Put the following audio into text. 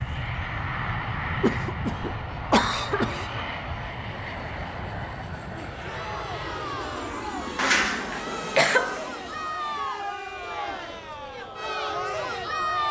(no speech)